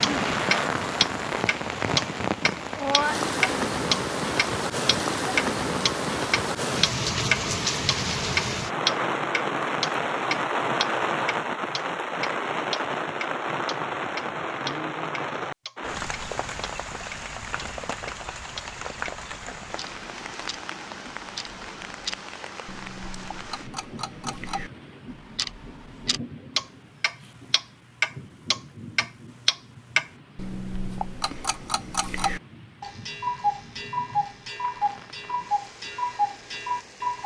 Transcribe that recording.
(no speech)